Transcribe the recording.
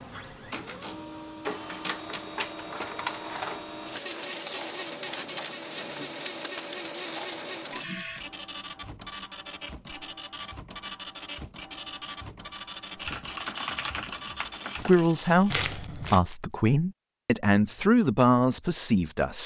"Quirrell's house?" asked the Queen. And through the bars perceived us.